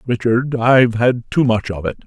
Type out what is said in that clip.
Richard, I've had too much of it.